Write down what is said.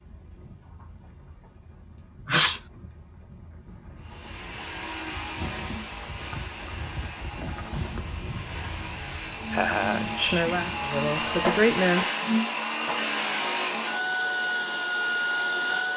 No laugh, little to the greatness.